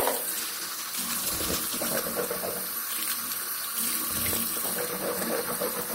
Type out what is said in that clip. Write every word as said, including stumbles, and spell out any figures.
(no speech)